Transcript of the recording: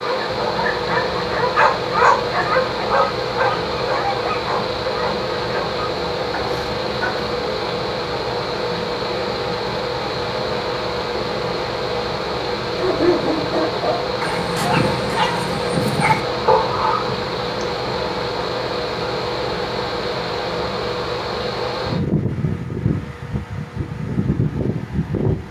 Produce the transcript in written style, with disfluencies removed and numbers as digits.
(no speech)